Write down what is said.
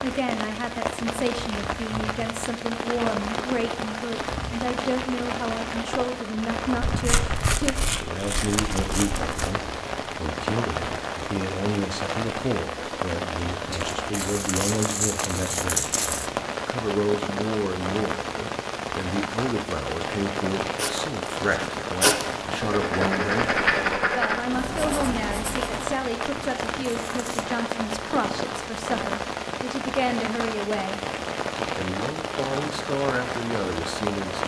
Again, I had that sensation of being against something warm, great and good, and I don't know how I controlled it enough not to... Here only a second before, where the consciously read the youngling's voice in that day. The cover rose more and more, and the older flowers came forth so fresh, like a shot of long hair. Well, I must go home now and see that Sally cooks up a few of Mr. Johnson's crotchets for supper. He began to hurry away. And one falling star after the other was seen in the